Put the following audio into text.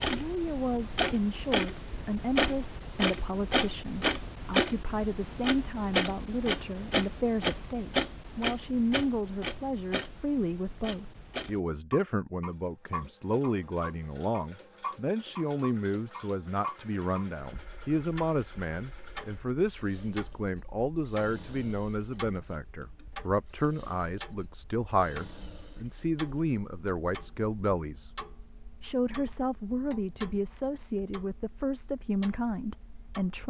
Julia was, in short, an empress and a politician, occupied at the same time about literature and affairs of state, while she mingled her pleasures freely with both. It was different when the boat came slowly gliding along. Then she only moved so as not to be run down. He is a modest man, and for this reason disclaimed all desire to be known as a benefactor. Her upturned eyes looked still higher, and see the gleam of their white-scaled bellies. Showed herself worthy to be associated with the first of humankind, and